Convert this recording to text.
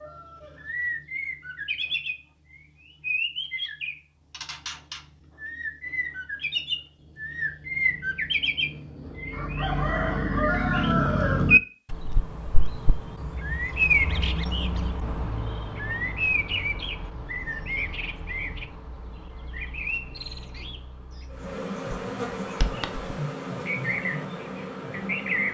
(no speech)